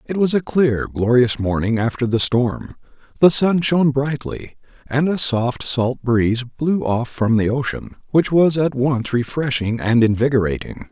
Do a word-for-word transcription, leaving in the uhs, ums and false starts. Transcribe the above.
It was a clear, glorious morning after the storm. The sun shone brightly, and a soft salt breeze blew off from the ocean, which was at once refreshing and invigorating.